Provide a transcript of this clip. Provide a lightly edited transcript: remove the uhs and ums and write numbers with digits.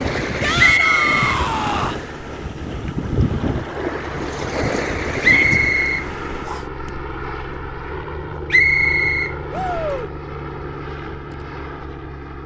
(no speech)